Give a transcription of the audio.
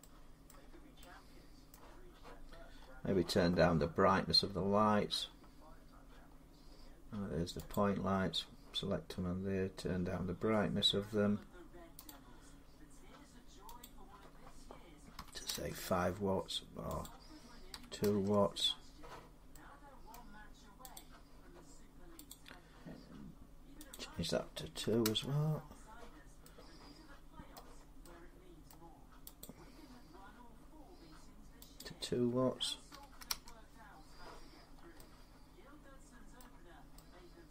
Maybe turn down the brightness of the lights. There's the point lights. Select them on there, turn down the brightness of them to say 5 watts or 2 watts. Change that to 2 as well. To 2 watts.